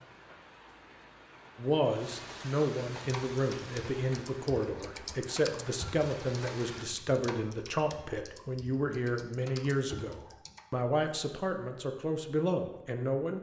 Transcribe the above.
Was no one in the room at the end of the corridor except the skeleton that was discovered in the chalk pit when you were here many years ago. My wife's apartments are close below, and no one